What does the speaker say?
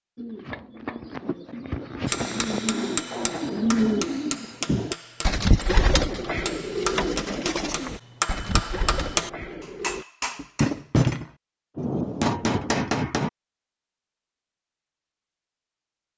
(no speech)